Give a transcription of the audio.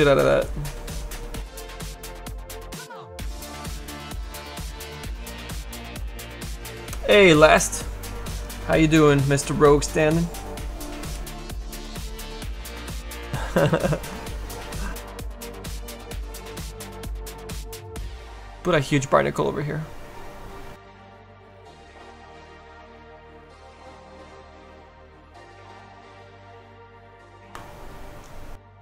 out of that. Hey, Last. How you doing, Mr. Rogue Standing? Put a huge barnacle over here.